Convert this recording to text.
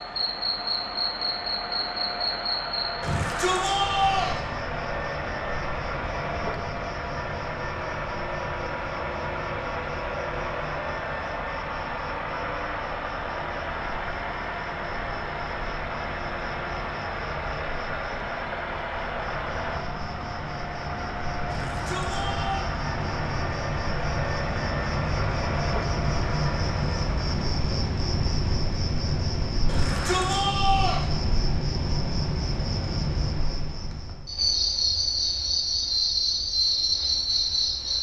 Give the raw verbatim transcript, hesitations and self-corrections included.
(no speech)